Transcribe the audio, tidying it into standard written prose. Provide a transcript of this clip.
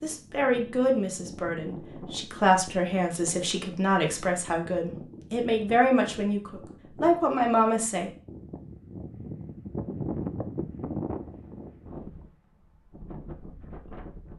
"This is very good, Mrs. Burden." She clasped her hands as if she could not express how good. "It made very much when you cook. Like what my mamma say."